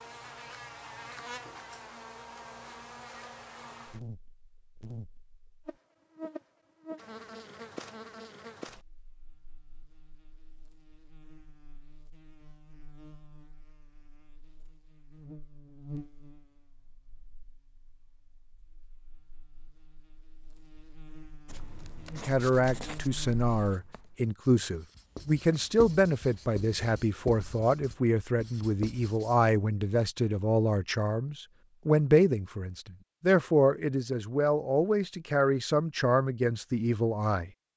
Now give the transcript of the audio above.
Cataract to Sennar inclusive. We can still benefit by this happy forethought if we are threatened with the evil eye when divested of all our charms, when bathing, for instance. Therefore, it is as well always to carry some charm against the evil eye.